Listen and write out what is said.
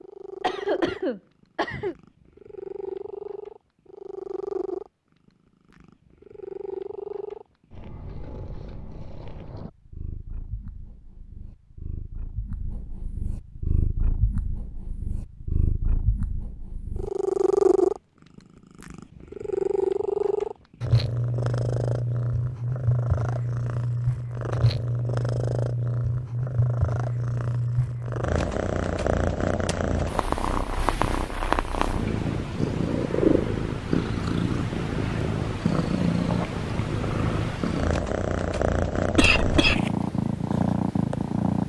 (no speech)